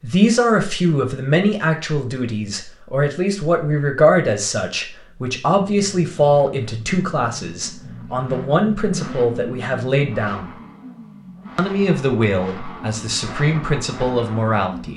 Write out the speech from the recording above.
These are a few of the many actual duties, or at least what we regard as such, which obviously fall into two classes, on the one principle that we have laid down: autonomy of the will as the supreme principle of morality.